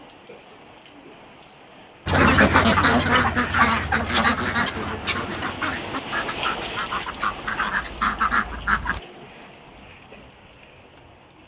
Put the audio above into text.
(no speech)